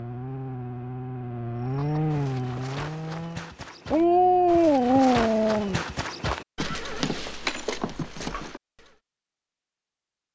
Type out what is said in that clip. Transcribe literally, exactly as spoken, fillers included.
(no speech)